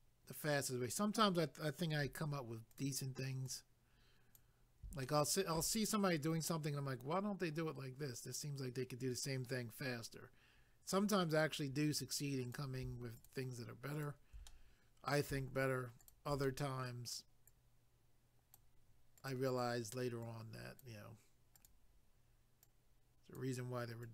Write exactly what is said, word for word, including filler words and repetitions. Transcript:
the fastest way. Sometimes I, I think I come up with decent things. Like I'll see, I'll see somebody doing something and I'm like, why don't they do it like this? This seems like they could do the same thing faster. Sometimes I actually do succeed in coming with things that are better. I think better. Other times I realized later on that, you know, the reason why they were